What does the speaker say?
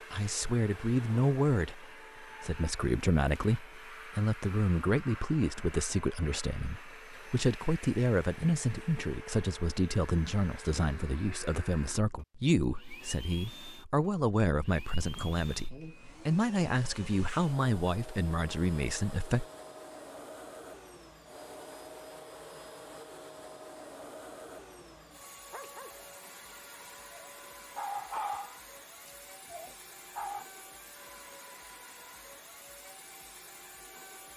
"I swear to breathe no word," said Miss Greeb dramatically, and left the room greatly pleased with this secret understanding, which had quite the air of an innocent intrigue such as was detailed in journals designed for the use of the family circle. "You," said he, "are well aware of my present calamity, and might I ask of you how my wife and Marjorie Mason affect..."